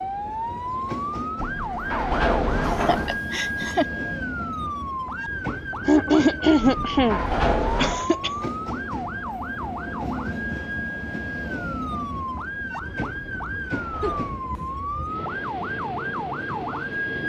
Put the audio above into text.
(no speech)